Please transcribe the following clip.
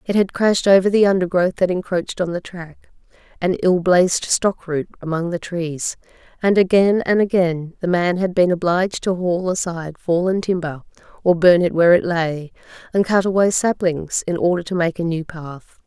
It had crashed over the undergrowth that encroached on the track, an ill-blazed stock route among the trees, and again the man had been obliged to haul aside fallen timber, or burn it where it lay, and cut away saplings in order to make a new path.